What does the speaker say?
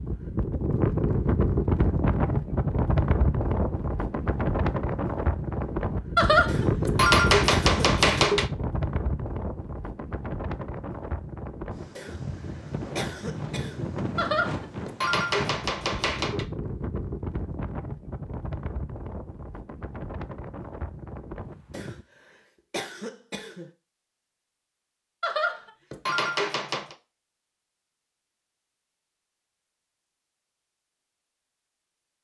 (no speech)